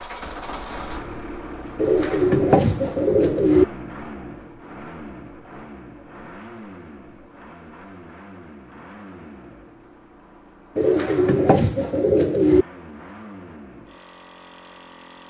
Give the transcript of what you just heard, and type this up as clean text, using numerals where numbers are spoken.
(no speech)